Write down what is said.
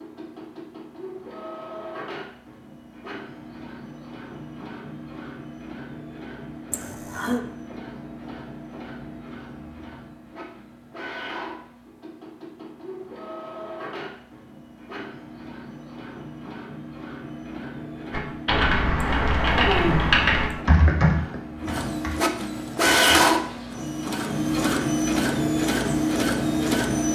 (no speech)